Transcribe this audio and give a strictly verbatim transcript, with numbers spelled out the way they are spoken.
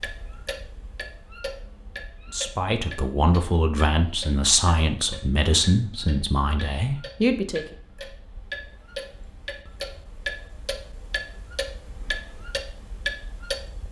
In spite of the wonderful advance in the science of medicine since my day, you'd be taken.